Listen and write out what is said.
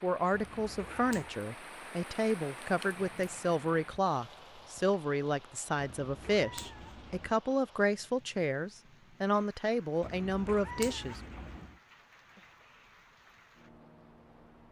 For articles of furniture, a table covered with a silvery cloth, silvery like the sides of a fish, a couple of graceful chairs, and on the table a number of dishes.